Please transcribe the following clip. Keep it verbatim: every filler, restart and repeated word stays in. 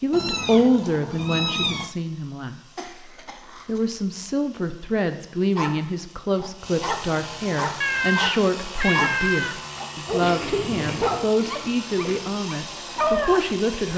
He looked older than when she had seen him last. There were some silver threads gleaming in his close-clipped dark hair and short, pointed beard. His gloved hand closed eagerly on it before she lifted